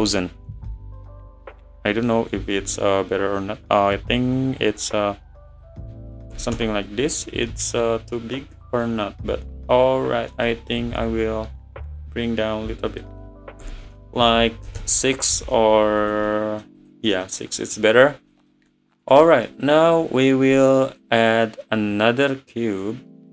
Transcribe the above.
1000. I don't know if it's better or not. I think it's something like this. It's too big or not, but all right, I think I will bring down a little bit, like 6, or yeah, 6, it's better. All right, now we will add another cube.